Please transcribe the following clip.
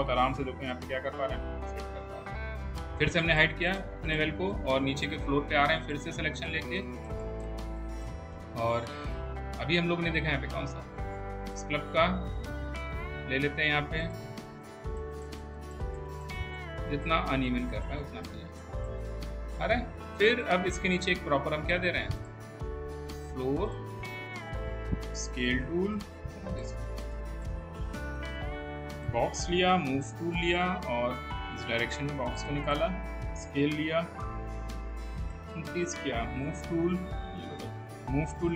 आराम से देखो यहाँ पे क्या कर पा रहे हैं, सेट कर पा रहे हैं। फिर से हमने हाइड किया अपने वेल को और नीचे के फ्लोर पे आ रहे हैं फिर से सिलेक्शन लेके। और अभी हम लोग ने देखा यहाँ पे कौन सा स्क्लप का ले लेते हैं, यहाँ पे जितना अनइवन कर रहा है उतना आ रहा है। फिर अब इसके नीचे एक प्रॉपर हम क्या दे रहे हैं, फ्लोर स्केल टूल, बॉक्स लिया, मूव टूल लिया और इस डायरेक्शन में बॉक्स को निकाला, स्केल लिया, इंक्रीज किया, मूव टूल